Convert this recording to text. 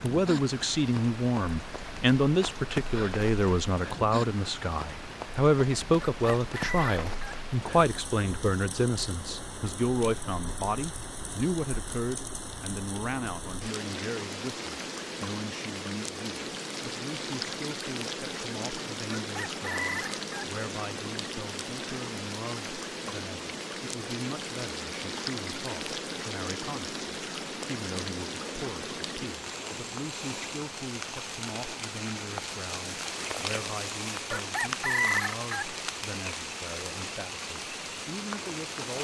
The weather was exceedingly warm, and on this particular day there was not a cloud in the sky. However, he spoke up well at the trial, and quite explained Bernard's innocence. As Gilroy found the body, knew what had occurred, and then ran out on hearing Jerry's whistle, knowing she wouldn't do it. But Lucy skillfully kept him off the dangerous ground, whereby he fell deeper in love than ever. It would be much better, as she truly thought, to marry Constance, even though he was the poorest of peers. But Lucy skillfully kept him off the dangerous ground, whereby he fell deeper in love than ever, very emphatically. Even at the risk of all